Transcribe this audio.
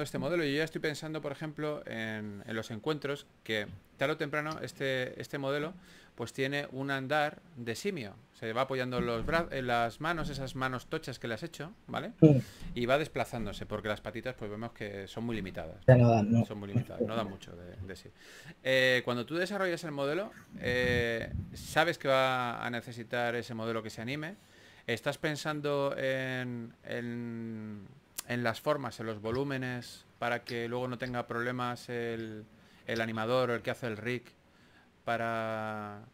este modelo. Yo ya estoy pensando, por ejemplo, en los encuentros, que tarde o temprano este modelo pues tiene un andar de simio. Se va apoyando las manos, esas manos tochas que le has hecho, ¿vale? Sí. Y va desplazándose, porque las patitas pues vemos que son muy limitadas. No. Son muy limitadas, no dan mucho de sí. Cuando tú desarrollas el modelo, sabes que va a necesitar ese modelo que se anime. ¿Estás pensando en las formas, en los volúmenes, para que luego no tenga problemas el animador o el que hace el rig para